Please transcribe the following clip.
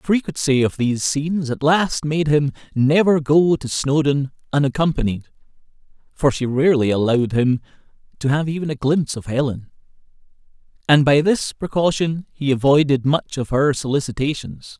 frequency of these scenes at last made him never go to Snowdon unaccompanied, for she rarely allowed him to have even a glimpse of Helen. And by this precaution he avoided much of her solicitations.